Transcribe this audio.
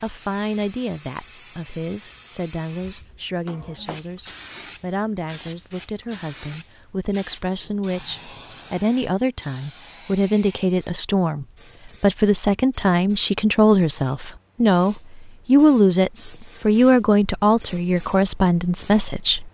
"A fine idea, that, of his," said Danglars, shrugging his shoulders. Madame Danglars looked at her husband with an expression which, at any other time, would have indicated a storm, but for the second time she controlled herself. "No, you will lose it, for you are going to alter your correspondent's message.